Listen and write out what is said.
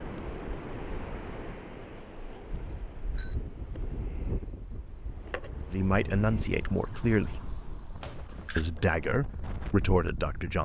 He might enunciate more clearly. "His dagger?" retorted Dr. Johnson.